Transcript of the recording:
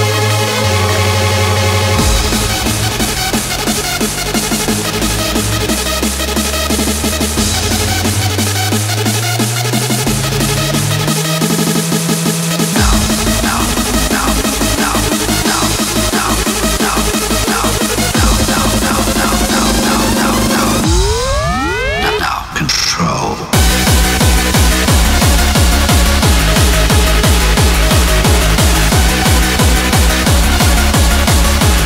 (no speech)